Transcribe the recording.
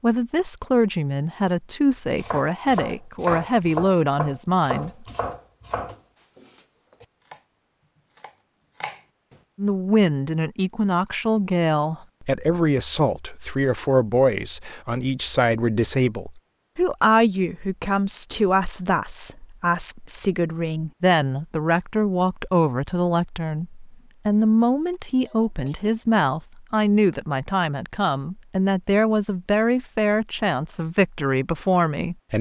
Whether this clergyman had a toothache or a headache or a heavy load on his mind, the wind in an equinoctial gale. At every assault, 3 or 4 boys on each side were disabled. "Who are you who comes to us thus?" asked Sigurd Ring. Then the rector walked over to the lectern, and the moment he opened his mouth, I knew that my time had come, and that there was a very fair chance of victory before me.